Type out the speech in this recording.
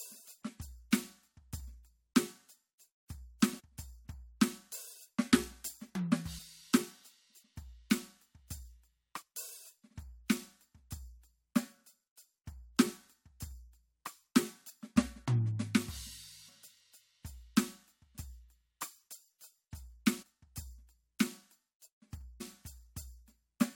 (no speech)